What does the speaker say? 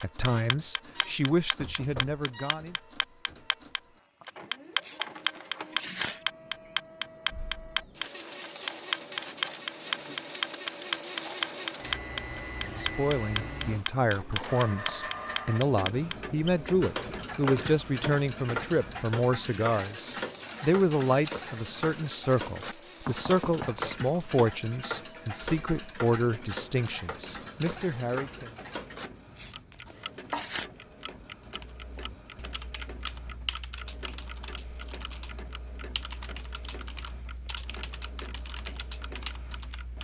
At times, she wished that she had never gone in. Spoiling the entire performance. In the lobby, he met Druid, who was just returning from a trip for more cigars. They were the lights of a certain circle, the circle of small fortunes and secret order distinctions. Mr. Harry Kinsey.